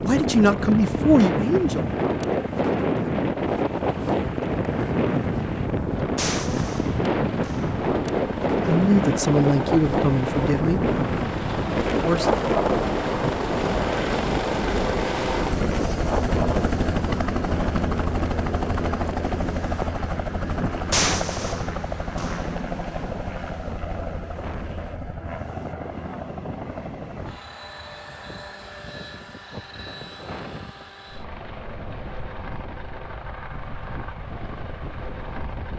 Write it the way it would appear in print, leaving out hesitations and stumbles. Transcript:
Why did you not come before, you angel? I knew that someone like you would come and forgive me. Of course.